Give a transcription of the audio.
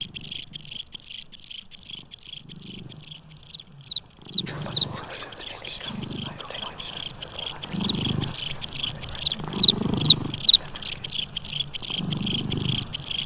(no speech)